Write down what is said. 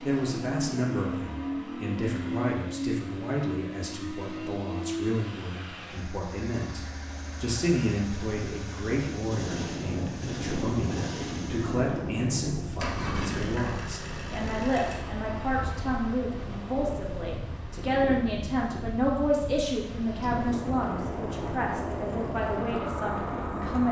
There was a vast number of them, and different writers differed widely as to what the laws really were and what they meant. Justinian employed a great warrior named Trebonian to collect and simplify the military laws. And my lips and my parched tongue moved convulsively together in the attempt, but no voice issued from the cavernous lungs, which pressed as if by the weight of some incumbent